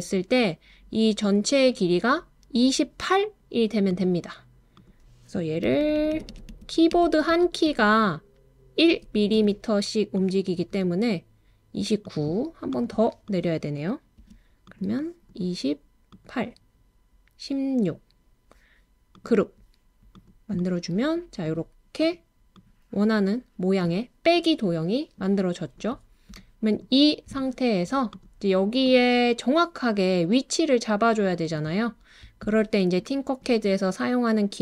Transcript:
했을 때 이 전체의 길이가 28이 되면 됩니다. 그래서 얘를 키보드 한 키가 1mm씩 움직이기 때문에 29 한 번 더 내려야 되네요. 그러면 28, 16 그룹 만들어주면 자 이렇게 원하는 모양의 빼기 도형이 만들어졌죠. 그러면 이 상태에서 이제 여기에 정확하게 위치를 잡아줘야 되잖아요. 그럴 때 이제 팅커캐드에서 사용하는